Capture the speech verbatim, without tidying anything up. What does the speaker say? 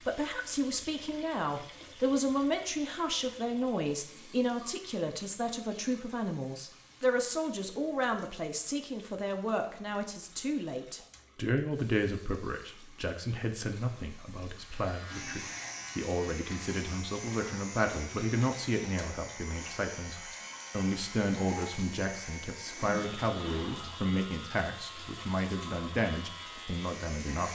But perhaps he was speaking now. There was a momentary hush of their noise, inarticulate as that of a troop of animals. There are soldiers all round the place, seeking for their work, now it is too late. During all the days of preparation, Jackson had said nothing about his plan of retreat. He already considered himself a veteran of battle, but he could not see it now without feeling excitement. Only stern orders from Jackson kept fiery cavalry from making attacks, which might have done damage, but not damage enough